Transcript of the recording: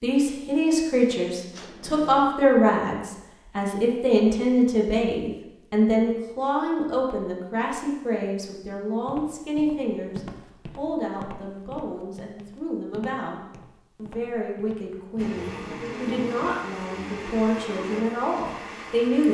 These hideous creatures took off their rags as if they intended to bathe, and then clawing open the grassy graves with their long, skinny fingers, pulled out the bones and threw them about. Very wicked queen, who did not know the poor children at all. They knew